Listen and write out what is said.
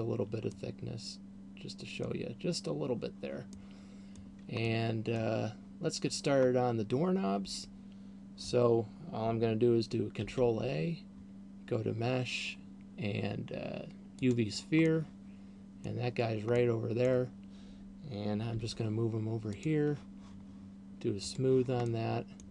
a little bit of thickness just to show you, just a little bit there. And let's get started on the doorknobs. So all I'm going to do is do Control A, go to Mesh, and UV Sphere, and that guy's right over there. And I'm just going to move him over here, do a smooth on that,